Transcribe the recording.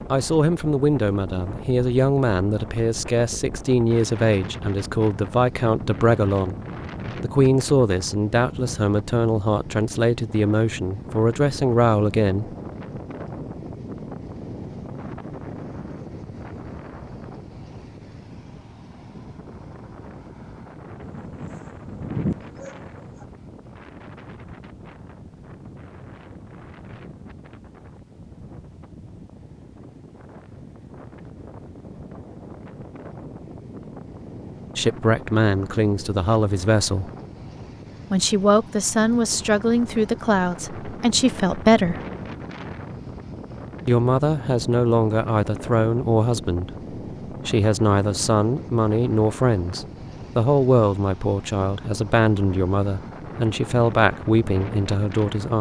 I saw him from the window, madame. He is a young man that appears scarce 16 years of age, and is called the Viscount de Bragelonne. The Queen saw this, and doubtless her maternal heart translated the emotion, for addressing Raoul again, shipwrecked man clings to the hull of his vessel. When she woke, the sun was struggling through the clouds, and she felt better. Your mother has no longer either throne or husband. She has neither son, money, nor friends. The whole world, my poor child, has abandoned your mother, and she fell back weeping into her daughter's arms.